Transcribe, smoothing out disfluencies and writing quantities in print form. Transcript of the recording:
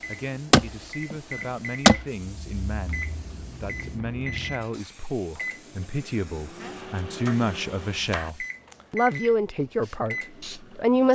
Again, he deceiveth about many things in man, that many a shell is poor and pitiable, and too much of a shell. Love you and take your part, and you must